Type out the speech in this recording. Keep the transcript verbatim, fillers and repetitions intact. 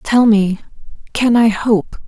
Tell me, can I hope